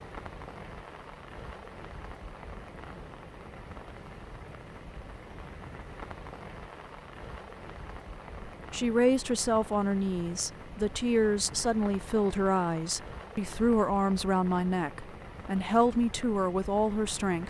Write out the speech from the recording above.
She raised herself on her knees. The tears suddenly filled her eyes. She threw her arms round my neck and held me to her with all her strength.